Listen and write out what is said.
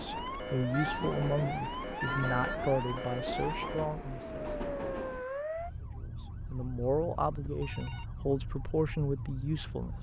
Though useful among them, is not guarded by so strong a necessity for individuals, and the moral obligation holds proportion with the usefulness.